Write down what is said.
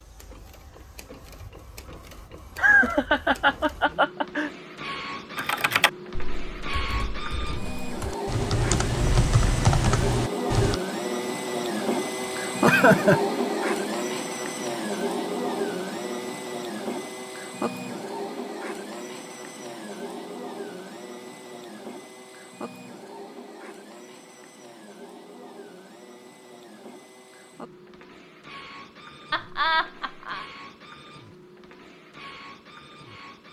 (no speech)